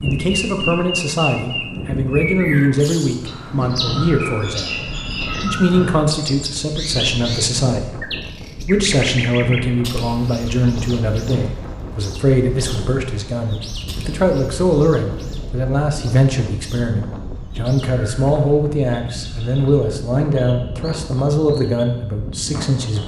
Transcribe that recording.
In the case of a permanent society, having regular meetings every week, month, or year, for example, each meeting constitutes a separate session of the society. Which session, however, can be prolonged by adjourning to another day. I was afraid that this would burst his gun, but the trout looked so alluring that at last he ventured the experiment. John cut a small hole with the axe, and then Willis, lying down, thrust the muzzle of the gun about 6 inches